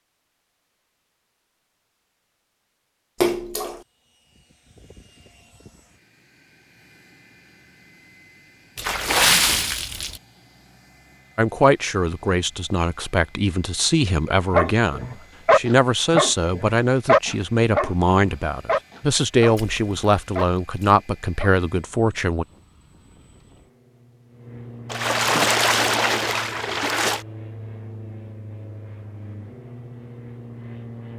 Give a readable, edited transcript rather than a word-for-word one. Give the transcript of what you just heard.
I'm quite sure that Grace does not expect even to see him ever again. She never says so, but I know that she has made up her mind about it. Mrs. Dale, when she was left alone, could not but compare the good fortune with